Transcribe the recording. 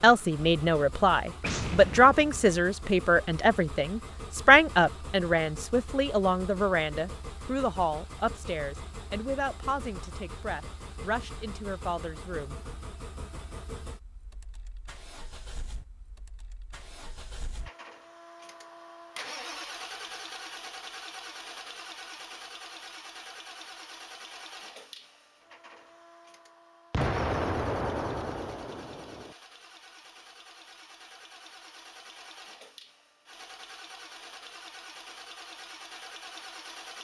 Elsie made no reply, but dropping scissors, paper, and everything, sprang up and ran swiftly along the veranda, through the hall, upstairs, and without pausing to take breath, rushed into her father's room.